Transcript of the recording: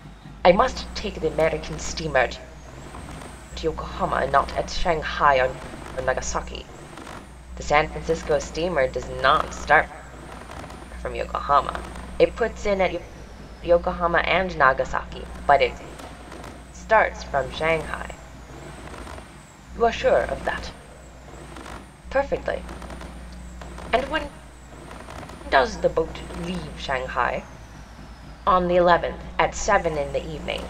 I must take the American steamer to Yokohama and not at Shanghai or Nagasaki. The San Francisco steamer does not start from Yokohama. It puts in at Yokohama and Nagasaki, but it starts from Shanghai. You are sure of that? Perfectly. And when does the boat leave Shanghai? On the 11th, at 7 in the evening.